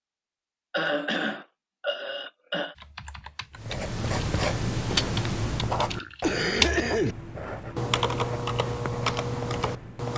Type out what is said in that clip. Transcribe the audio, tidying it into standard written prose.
(no speech)